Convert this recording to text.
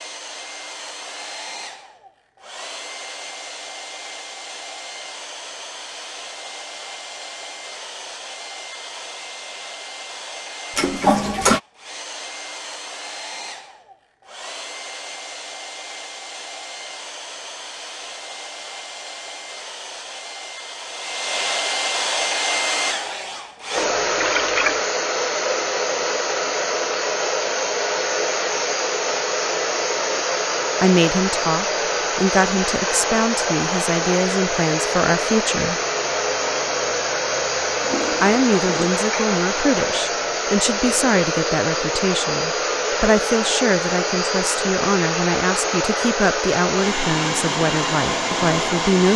I made him talk and got him to expound to me his ideas and plans for our future. I am neither whimsical nor prudish, and should be sorry to get that reputation, but I feel sure that I can trust to your honor when I ask you to keep up the outward appearance of wedded life will be no